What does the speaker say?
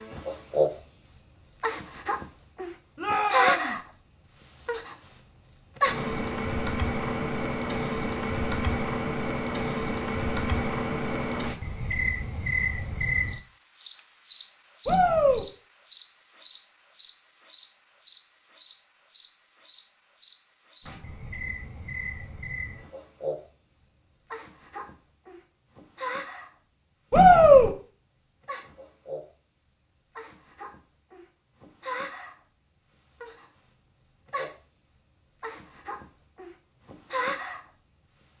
(no speech)